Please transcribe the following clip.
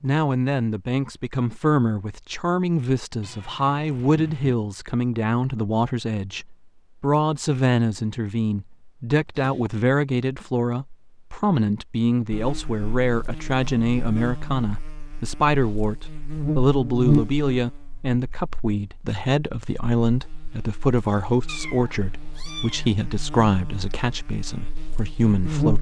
Now and then the banks become firmer with charming vistas of high wooded hills coming down to the water's edge. Broad savannas intervene, decked out with variegated flora, prominent being the elsewhere rare Atraginae americana, the spiderwort, the little blue lobelia, and the cupweed, the head of the island at the foot of our host's orchard, which he had described as a catch basin for human float.